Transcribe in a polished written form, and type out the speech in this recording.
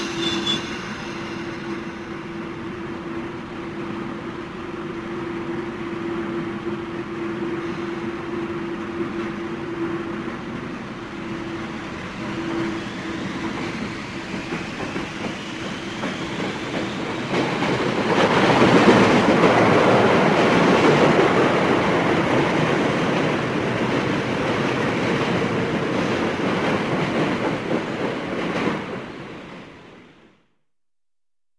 (no speech)